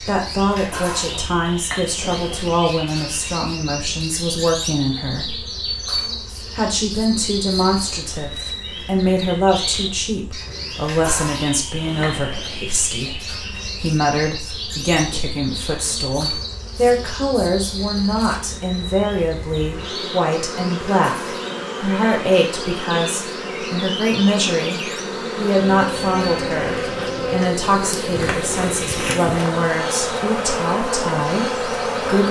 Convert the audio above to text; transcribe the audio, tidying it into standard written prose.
That thought which at times gives trouble to all women of strong emotions was working in her. Had she been too demonstrative and made her love too cheap? A lesson against being over hasty, he muttered, again kicking the footstool. Their colors were not invariably white and black. Her heart ached because, in her great misery, he had not fondled her and intoxicated her senses with loving words. Good